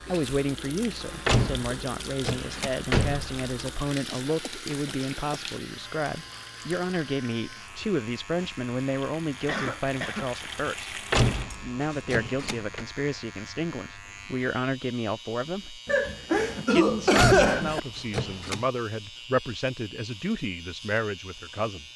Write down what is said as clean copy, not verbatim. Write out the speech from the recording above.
"I was waiting for you, sir," said Marjant, raising his head and casting at his opponent a look it would be impossible to describe. "Your Honor gave me 2 of these Frenchmen when they were only guilty of fighting for Charles I. Now that they are guilty of a conspiracy against England, will Your Honor give me all 4 of them?" In season and out of season, her mother had represented as a duty this marriage with her cousin.